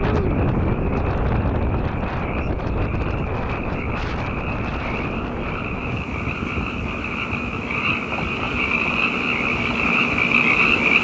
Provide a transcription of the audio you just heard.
(no speech)